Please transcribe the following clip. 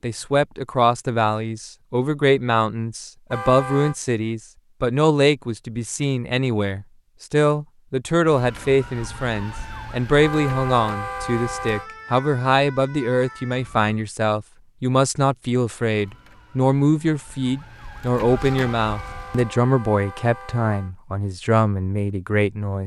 They swept across the valleys, over great mountains, above ruined cities, but no lake was to be seen anywhere. Still, the turtle had faith in his friends, and bravely hung on to the stick. However high above the earth you may find yourself, you must not feel afraid, nor move your feet, nor open your mouth. The drummer boy kept time on his drum and made a great noise.